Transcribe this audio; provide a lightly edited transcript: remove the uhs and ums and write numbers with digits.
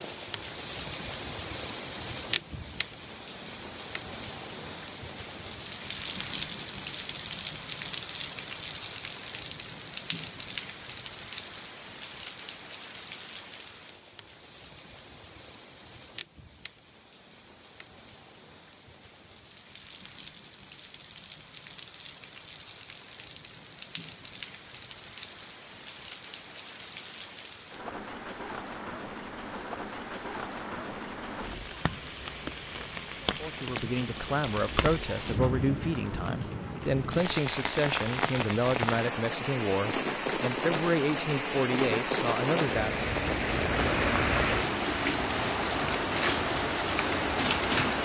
People were beginning to clamor a protest of overdue feeding time. In clinching succession came the melodramatic Mexican War, and February 1848 saw another battle.